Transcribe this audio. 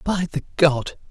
By the God!